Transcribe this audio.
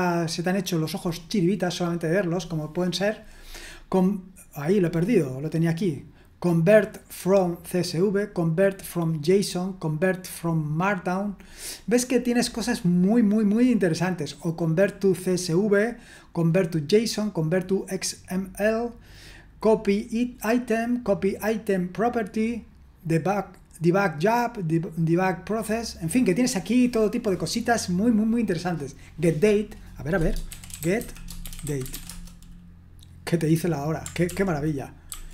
se te han hecho los ojos chiribitas solamente de verlos, como pueden ser ahí lo he perdido, lo tenía aquí, convert from CSV, convert from JSON, convert from Markdown. Ves que tienes cosas muy interesantes, o convert to CSV, convert to JSON, convert to XML, copy item property, debug job, debug process, en fin, que tienes aquí todo tipo de cositas muy interesantes. Get date, a ver, get date. ¿Qué te dice la hora? ¡Qué maravilla!